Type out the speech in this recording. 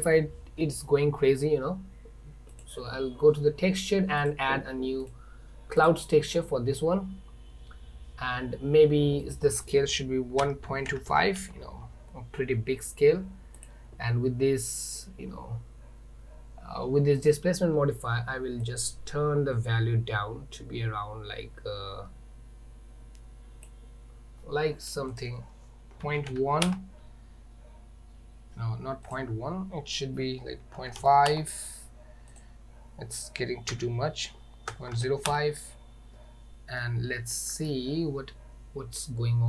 it's going crazy, you know. So I'll go to the texture and add a new clouds texture for this one, and maybe the scale should be 1.25, you know, a pretty big scale. And with this, you know, with this displacement modifier, I will just turn the value down to be around like something 0.1. No, not 0.1, it should be like 0.5. It's getting too much. 0.05, and let's see what's going on.